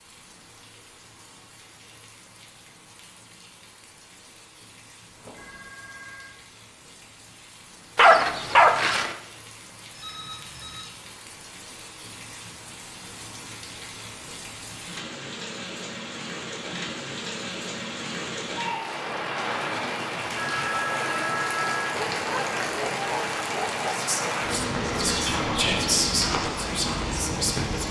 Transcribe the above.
(no speech)